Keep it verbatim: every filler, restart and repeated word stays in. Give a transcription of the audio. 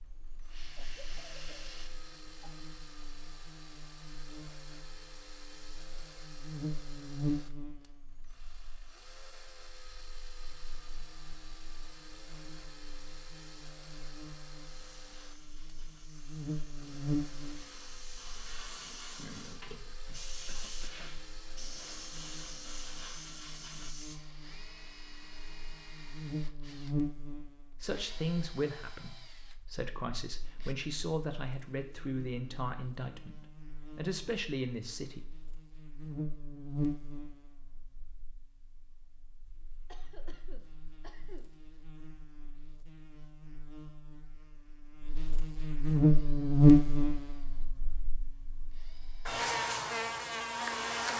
"Such things will happen," said Chrysis, when she saw that I had read through the entire indictment, "and especially in this city."